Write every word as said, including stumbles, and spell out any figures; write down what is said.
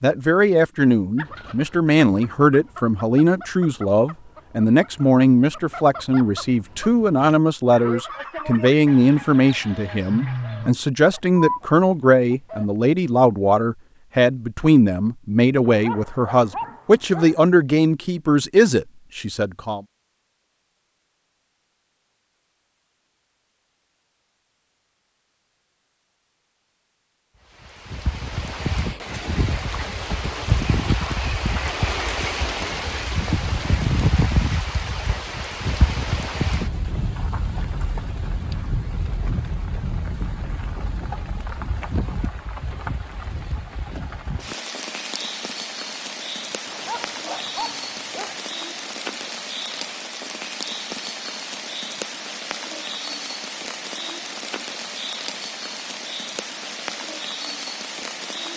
That very afternoon, Mister Manley heard it from Helena Truslove, and the next morning Mister Flexen received two anonymous letters conveying the information to him and suggesting that Colonel Grey and the Lady Loudwater had, between them, made away with her husband. "Which of the under gamekeepers is it?" she said calmly.